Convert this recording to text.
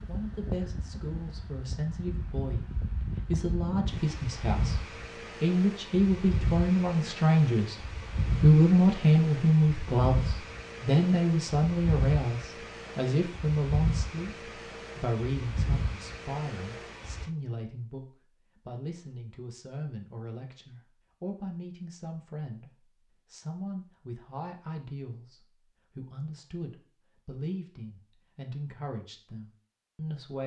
One of the best schools for a sensitive boy is a large business house, in which he will be thrown among strangers who will not handle him with gloves. Then they will suddenly arouse, as if from a long sleep, by reading some inspiring, stimulating book, by listening to a sermon or a lecture, or by meeting some friend, someone with high ideals, who understood, believed in, and encouraged them. In this way,